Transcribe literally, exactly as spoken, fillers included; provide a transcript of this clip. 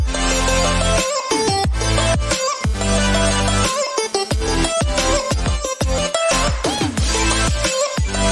(no speech)